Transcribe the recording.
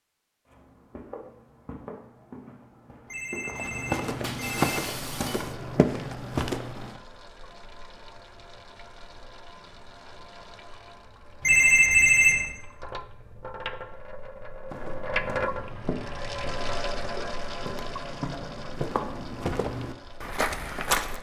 (no speech)